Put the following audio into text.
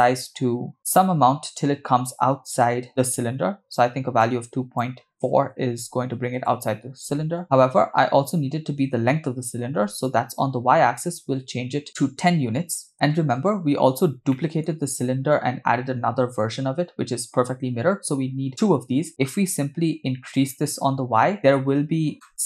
size to some amount till it comes outside the cylinder. So I think a value of 2.4 is going to bring it outside the cylinder. However, I also need it to be the length of the cylinder. So that's on the y-axis. We'll change it to 10 units. And remember, we also duplicated the cylinder and added another version of it, which is perfectly mirrored. So we need 2 of these. If we simply increase this on the y, there will be